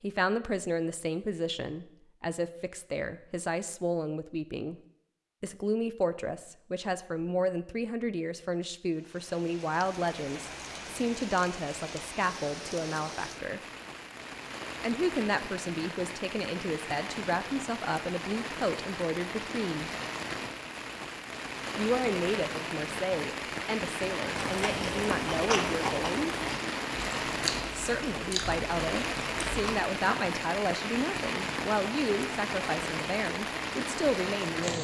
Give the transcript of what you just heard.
He found the prisoner in the same position, as if fixed there, his eyes swollen with weeping. This gloomy fortress, which has for more than 300 years furnished food for so many wild legends, seemed to Dantes like a scaffold to a malefactor. And who can that person be who has taken it into his head to wrap himself up in a blue coat embroidered with green? You are a native of Marseille, and a sailor, and yet you do not know where you are going? Certainly, replied Albert, seeing that without my title I should be nothing, while you, sacrificing the baron, would still remain the only